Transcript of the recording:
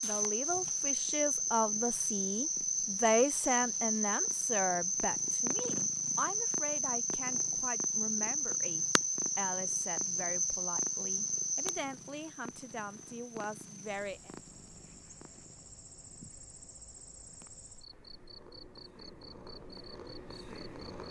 The little fishes of the sea, they sent an answer back to me. I'm afraid I can't quite remember it, Alice said very politely. Evidently, Humpty Dumpty was very